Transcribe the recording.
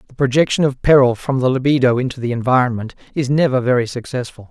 The projection of peril from the libido into the environment is never very successful.